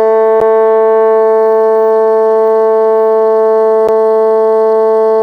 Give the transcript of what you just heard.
(no speech)